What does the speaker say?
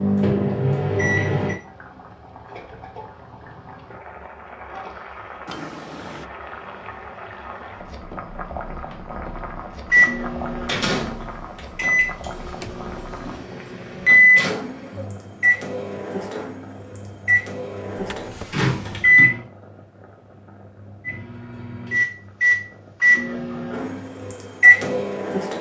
(no speech)